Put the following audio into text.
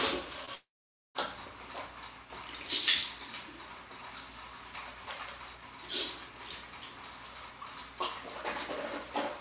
(no speech)